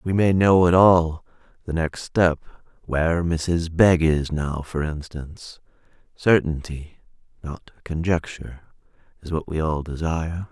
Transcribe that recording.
We may know it all, the next step, where Mrs. Begg is now, for instance. Certainty, not conjecture, is what we all desire.